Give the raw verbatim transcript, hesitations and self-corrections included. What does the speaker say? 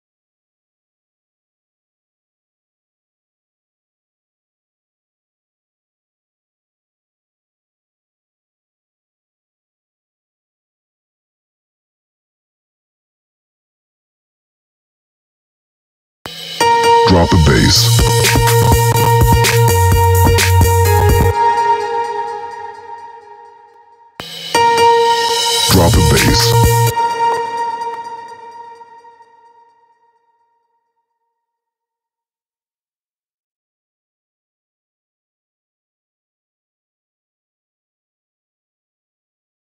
Drop the bass. Drop the bass.